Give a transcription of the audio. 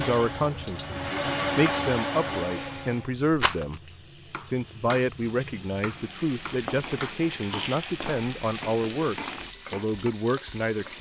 our consciences, makes them upright, and preserves them, since by it we recognize the truth that justification does not depend on our works, although good works neither